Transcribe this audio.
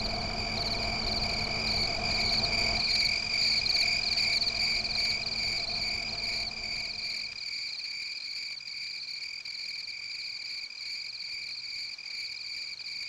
(no speech)